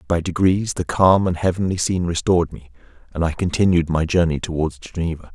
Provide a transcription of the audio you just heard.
By degrees the calm and heavenly scene restored me, and I continued my journey towards Geneva.